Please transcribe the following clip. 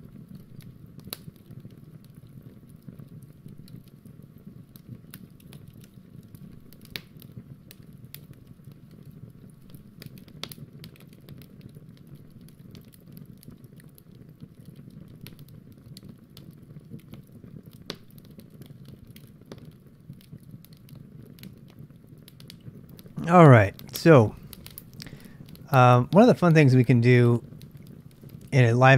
All right, so one of the fun things we can do in a live